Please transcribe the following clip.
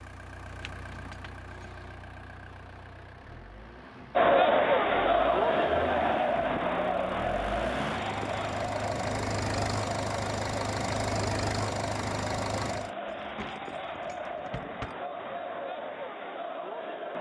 (no speech)